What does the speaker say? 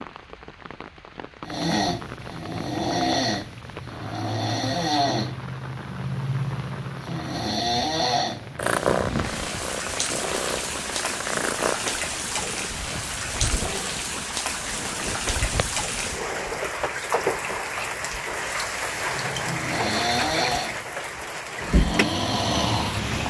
(no speech)